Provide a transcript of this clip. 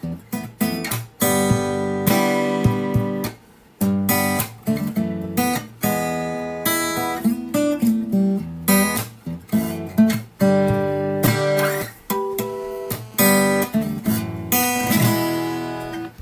(no speech)